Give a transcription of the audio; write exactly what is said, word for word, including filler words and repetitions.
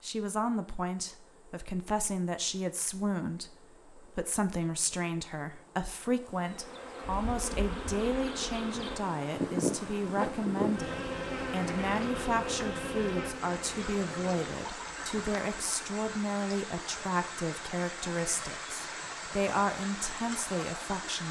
She was on the point of confessing that she had swooned, but something restrained her. A frequent, almost a daily change of diet is to be recommended, and manufactured foods are to be avoided to their extraordinarily attractive characteristics. They are intensely affectionate